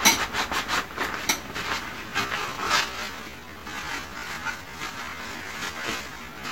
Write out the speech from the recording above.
(no speech)